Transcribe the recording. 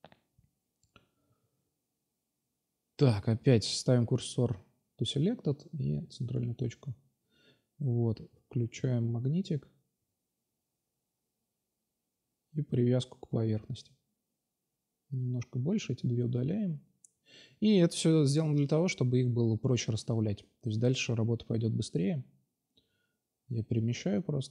Так, опять ставим курсор to selected и центральную точку. Вот, включаем магнитик и привязку к поверхности. Немножко больше, эти две удаляем. И это все сделано для того, чтобы их было проще расставлять. То есть дальше работа пойдет быстрее. Я перемещаю просто.